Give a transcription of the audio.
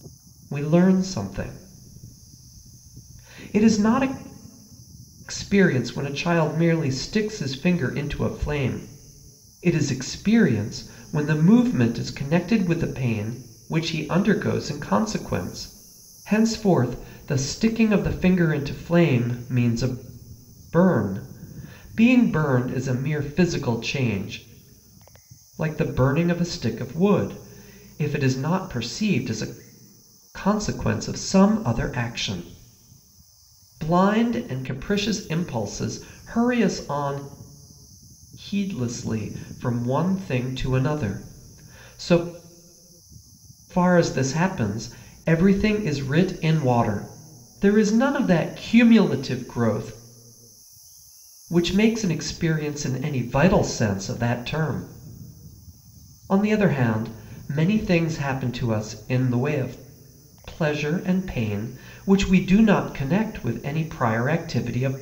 we learn something. It is not an experience when a child merely sticks his finger into a flame. It is experience when the movement is connected with the pain which he undergoes in consequence. Henceforth, the sticking of the finger into flame means a burn. Being burned is a mere physical change, like the burning of a stick of wood, if it is not perceived as a consequence of some other action. Blind and capricious impulses hurry us on heedlessly from one thing to another. So far as this happens, everything is writ in water. There is none of that cumulative growth which makes an experience in any vital sense of that term. On the other hand, many things happen to us in the way of pleasure and pain which we do not connect with any prior activity of